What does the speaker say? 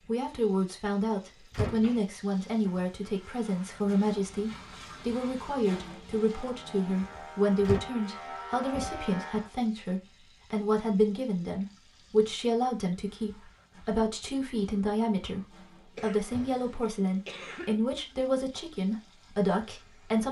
We afterwards found out that when eunuchs went anywhere to take presents for Her Majesty, they were required to report to her, when they returned, how the recipient had thanked her, and what had been given them, which she allowed them to keep, about 2 feet in diameter, of the same yellow porcelain, in which there was a chicken, a duck, and some